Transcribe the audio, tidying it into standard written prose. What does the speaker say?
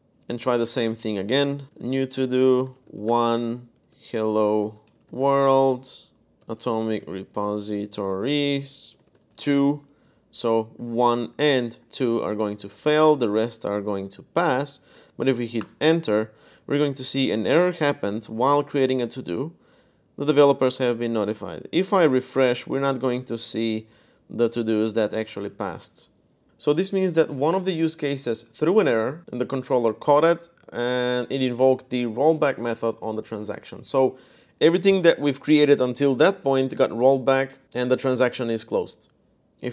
and try the same thing again. New to do, 1 hello world, atomic repositories, 2. So 1 and 2 are going to fail, the rest are going to pass. But if we hit enter, we're going to see an error happened while creating a to-do. The developers have been notified. If I refresh, we're not going to see the to-dos that actually passed. So this means that one of the use cases threw an error and the controller caught it and it invoked the rollback method on the transaction. So everything that we've created until that point got rolled back and the transaction is closed.